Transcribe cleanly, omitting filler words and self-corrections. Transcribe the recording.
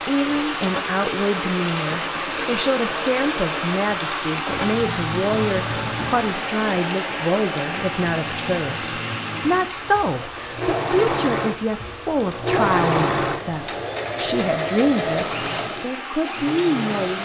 Even in outward demeanor, they showed a stamp of majesty that made the warrior haughty stride look vulgar, if not absurd. Not so! The future is yet full of trial and success. She had dreamed it. There could be no